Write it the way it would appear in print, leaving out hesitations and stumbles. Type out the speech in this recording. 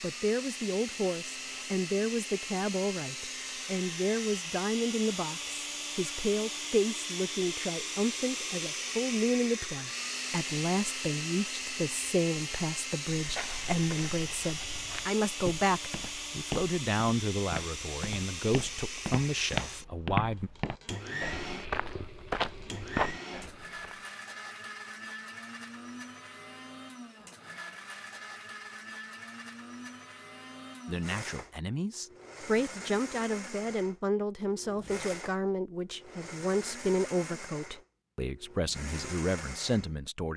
But there was the old horse, and there was the cab all right, and there was Diamond in the box, his pale face looking triumphant as a full moon in the twilight. At last they reached the sand past the bridge, and then Braith said, "I must go back." He floated down to the laboratory, and the ghost took from the shelf a wide... Their natural enemies? Braith jumped out of bed and bundled himself into a garment which had once been an overcoat, expressing his irreverent sentiments toward